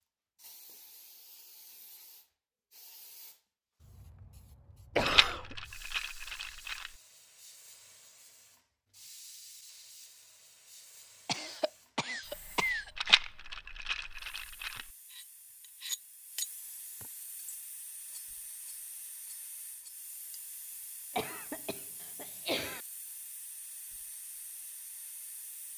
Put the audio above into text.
(no speech)